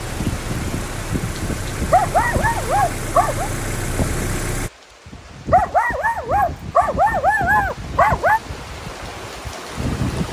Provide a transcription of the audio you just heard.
(no speech)